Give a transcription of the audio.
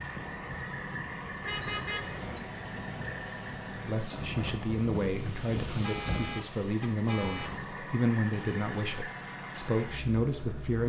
lest she should be in the way, and tried to find excuses for leaving them alone, even when they did not wish it. Spoke, she noticed with fear